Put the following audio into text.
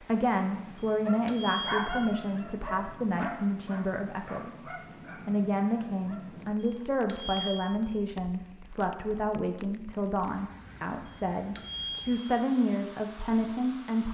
Again, Floriana exacted permission to pass the night in the Chamber of Echoes, and again the king, undisturbed by her lamentations, slept without waking till dawn out said, "Choose 7 years of penitence and